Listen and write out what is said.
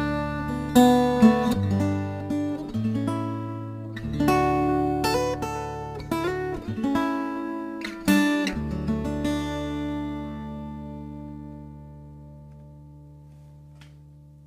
(no speech)